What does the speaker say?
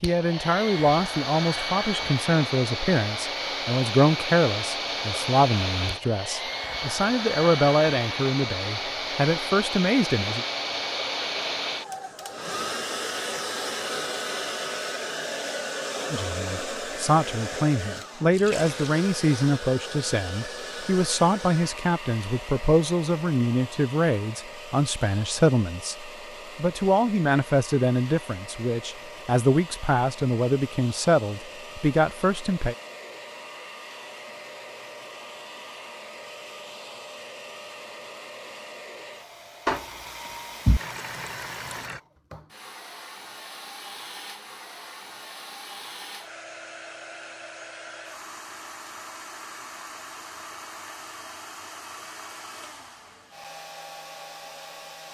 He had entirely lost the almost foppish concern for his appearance, and was grown careless and slovenly in his dress. The sight of the Arabella at anchor in the bay had at first amazed him as he sought to reclaim him. Later, as the rainy season approached its end, he was sought by his captains with proposals of remunerative raids on Spanish settlements. But to all he manifested an indifference which, as the weeks passed and the weather became settled, begot first impatience.